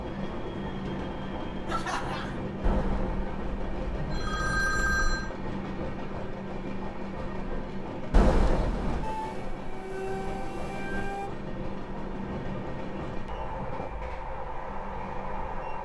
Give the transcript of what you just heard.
(no speech)